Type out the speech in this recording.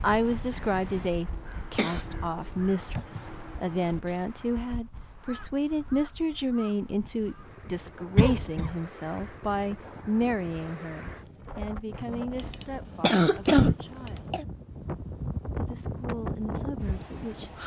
I was described as a cast off mistress of Van Brandt who had persuaded Mr. Germaine into disgracing himself by marrying her and becoming the stepfather of her child, with a school in the suburbs at which